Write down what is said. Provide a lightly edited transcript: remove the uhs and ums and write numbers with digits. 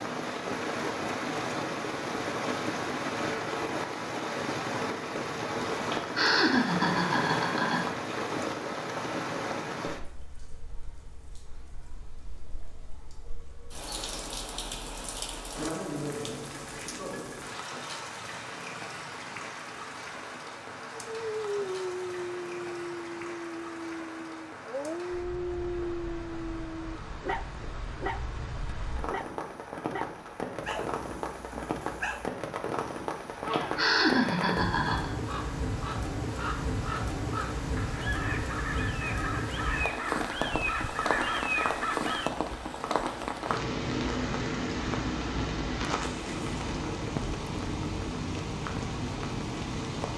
(no speech)